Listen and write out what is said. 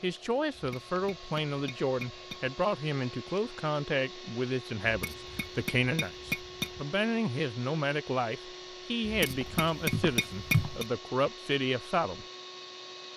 His choice of the fertile plain of the Jordan had brought him into close contact with its inhabitants, the Canaanites. Abandoning his nomadic life, he had become a citizen of the corrupt city of Sodom.